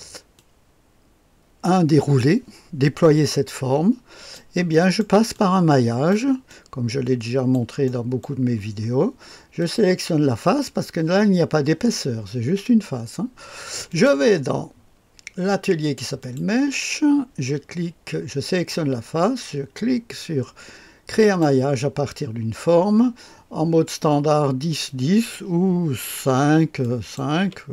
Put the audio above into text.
un déroulé, déployer cette forme, eh bien je passe par un maillage, comme je l'ai déjà montré dans beaucoup de mes vidéos. Je sélectionne la face parce que là il n'y a pas d'épaisseur, c'est juste une face. Je vais dans l'atelier qui s'appelle Mesh, je sélectionne la face, je clique sur créer un maillage à partir d'une forme, en mode standard 10-10 ou 5-5.